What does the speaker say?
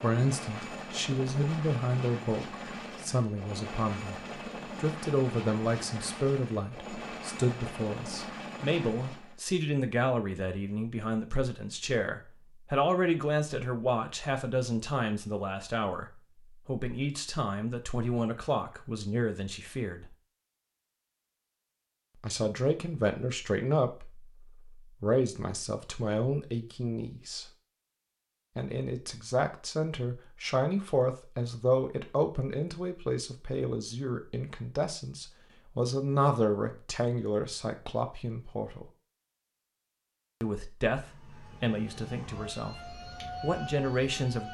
For an instant, she was hidden behind their bulk, suddenly was upon them, drifted over them like some spirit of light, stood before us. Mabel, seated in the gallery that evening behind the president's chair, had already glanced at her watch 6 times in the last hour, hoping each time that 21 o'clock was nearer than she feared. I saw Drake and Ventnor straighten up, raised myself to my own aching knees, and in its exact center, shining forth as though it opened into a place of pale azure incandescence, was another rectangular cyclopean portal. With death, Emma used to think to herself, what generations of